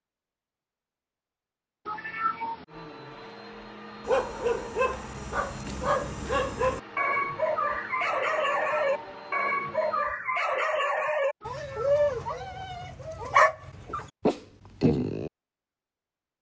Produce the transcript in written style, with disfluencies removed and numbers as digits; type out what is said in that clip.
(no speech)